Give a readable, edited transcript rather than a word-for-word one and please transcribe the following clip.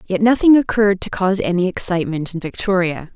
Yet nothing occurred to cause any excitement in Victoria.